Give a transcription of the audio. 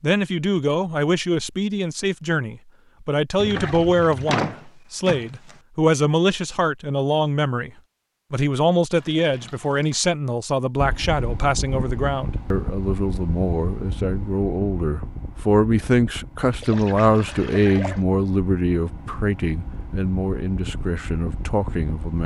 Then if you do go, I wish you a speedy and safe journey, but I tell you to beware of one, Slade, who has a malicious heart and a long memory. But he was almost at the edge before any sentinel saw the black shadow passing over the ground. A little the more as I grow older, for methinks custom allows to age more liberty of prating and more indiscretion of talking of a man.